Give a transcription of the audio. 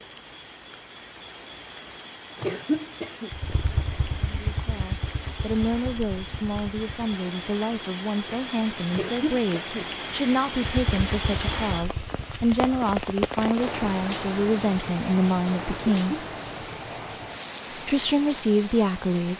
That a murmur rose from all the assembly that the life of one so handsome and so brave should not be taken for such a cause, and generosity finally triumphed over resentment in the mind of the king. Tristram received the accolades